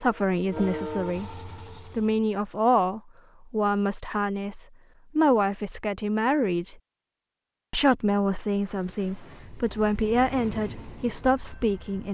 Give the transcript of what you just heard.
Suffering is necessary, the meaning of all. One must harness. My wife is getting married." The short man was saying something, but when Pierre entered he stopped speaking